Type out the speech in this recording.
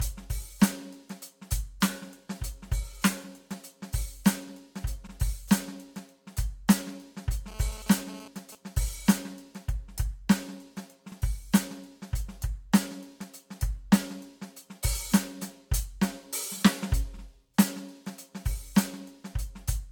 (no speech)